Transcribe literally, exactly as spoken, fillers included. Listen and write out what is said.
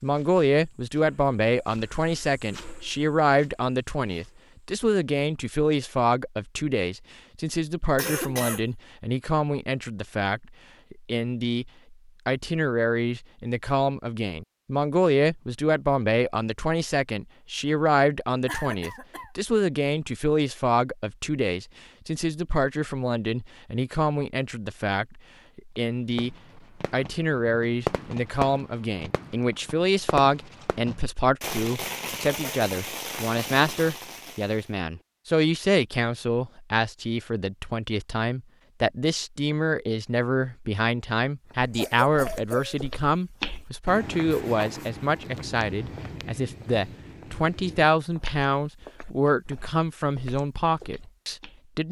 Mongolia was due at Bombay on the twenty-second. She arrived on the twentieth. This was a gain to Phileas Fogg of two days since his departure from London, and he calmly entered the fact in the itineraries in the column of gain. Mongolia was due at Bombay on the twenty-second. She arrived on the twentieth. This was a gain to Phileas Fogg of two days since his departure from London, and he calmly entered the fact in the itineraries in the column of gain, in which Phileas Fogg and Passepartout accept each other. One is master, the other is man. So you say, Council, asked he for the twentieth time, that this steamer is never behind time? Had the hour of adversity come? Passepartout was as much excited as if the twenty thousand pounds were to come from his own pocket.